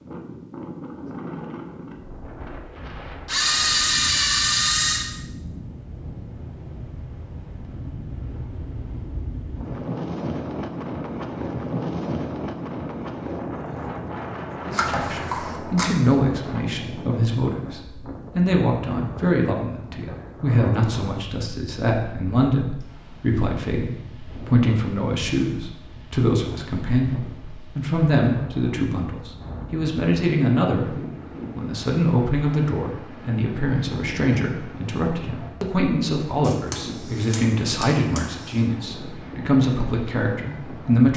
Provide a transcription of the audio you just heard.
and gave no explanation of his motives, and they walked on very long together. "We have not so much dust as that in London," replied Fagin, pointing from Noah's shoes to those of his companion, and from them to the two bundles. He was meditating another remedy, when the sudden opening of the door and the appearance of a stranger interrupted him. The acquaintance of Oliver's, exhibiting decided marks of genius, becomes a public character in the metropolis.